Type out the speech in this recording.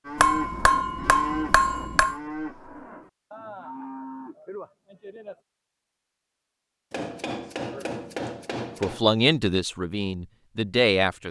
Were flung into this ravine the day after